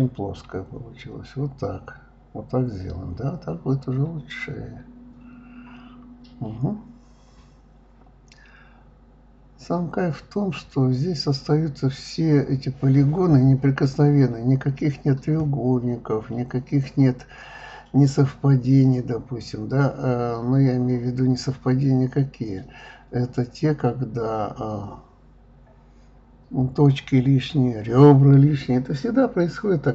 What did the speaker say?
плоская получилась. Вот так. Вот так сделаем. Да, так будет уже лучше. Угу. Сам кайф в том, что здесь остаются все эти полигоны неприкосновенные. Никаких нет треугольников, никаких нет несовпадений, допустим. Да? Но я имею в виду несовпадения какие. Это те, когда точки лишние, ребра лишние. Это всегда происходит так.